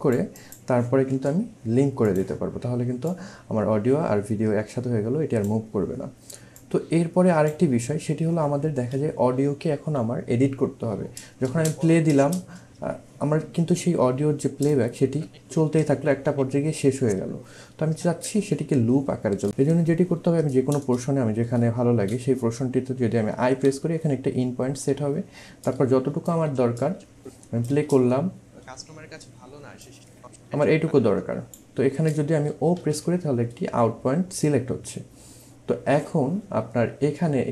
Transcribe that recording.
করে তারপরে কিন্তু আমি লিঙ্ক করে দিতে পারবো, তাহলে কিন্তু আমার অডিও আর ভিডিও একসাথে হয়ে গেল, এটি আর মুভ করবে না। তো এরপরে আরেকটি বিষয়, সেটি হলো আমাদের দেখা যায় অডিওকে এখন আমার এডিট করতে হবে। যখন আমি প্লে দিলাম, আমার কিন্তু সেই অডিওর যে প্লেব্যাক সেটি চলতেই থাকলো, একটা পর্যায়ে গিয়ে শেষ হয়ে গেল। তো আমি চাচ্ছি সেটিকে লুপ আকারে চলবে। এই জন্য যেটি করতে হবে, আমি যে কোনো পোর্শনে আমি যেখানে ভালো লাগে সেই পোর্শনটিতে যদি আমি আই প্রেস করি, এখানে একটা ইন পয়েন্ট সেট হবে। তারপর যতটুকু আমার দরকার আমি প্লে করলাম, কাস্টমারের কাছে ভালো না আমার এইটুকু দরকার। তো এখানে যদি আমি ও প্রেস করি তাহলে একটি আউট পয়েন্ট সিলেক্ট হচ্ছে। তো এখন আপনার এখানে